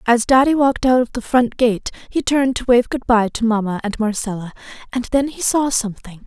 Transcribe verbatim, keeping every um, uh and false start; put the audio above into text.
As Daddy walked out of the front gate, he turned to wave goodbye to Mama and Marcella, and then he saw something.